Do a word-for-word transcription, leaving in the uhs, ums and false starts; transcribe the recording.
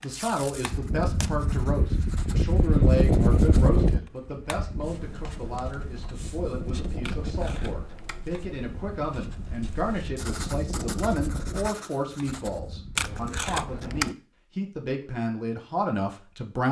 The saddle is the best part to roast. The shoulder and leg are good roasted, but the best mode to cook the latter is to foil it with a piece of salt pork. Bake it in a quick oven and garnish it with slices of lemon or force meatballs on top of the meat. Heat the bake pan lid hot enough to brown